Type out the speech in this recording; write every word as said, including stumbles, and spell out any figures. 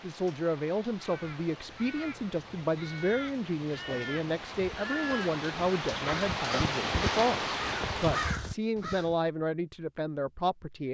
The soldier availed himself of the expedient suggested by this very ingenious lady, and next day everyone wondered how a dead man had found his way to the cross. But, seeing men alive and ready to defend their property,